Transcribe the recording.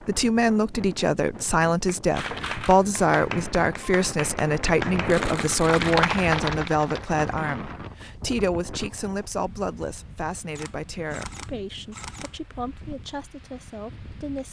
The two men looked at each other, silent as death. Balthazar with dark fierceness and a tightening grip of the soiled war hands on the velvet-clad arm. Tito with cheeks and lips all bloodless, fascinated by terror. Patient, but she promptly adjusted herself to the